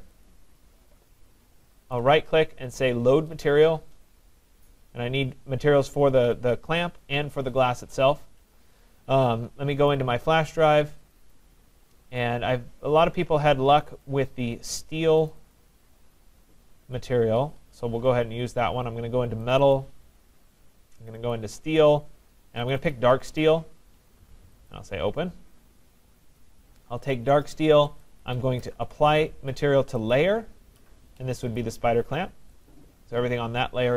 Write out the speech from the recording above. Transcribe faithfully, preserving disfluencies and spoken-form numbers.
I'll right click and say load material, and I need materials for the, the clamp and for the glass itself. Um, let me go into my flash drive, and I've a lot of people had luck with the steel material, so we'll go ahead and use that one. I'm going to go into metal, I'm going to go into steel, and I'm going to pick dark steel, and I'll say open. I'll take dark steel, I'm going to apply material to layer, and this would be the spider clamp. So everything on that layer